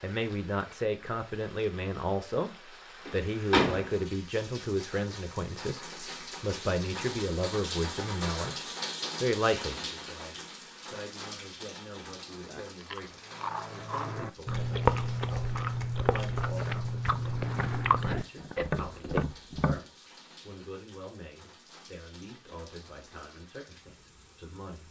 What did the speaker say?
And may we not say confidently of man also, that he who is likely to be gentle to his friends and acquaintances must by nature be a lover of wisdom and knowledge? Very likely, but I do not as yet know what the term is very people above all competency. Terms, when good and well made, they are least altered by time and circumstance, such as money,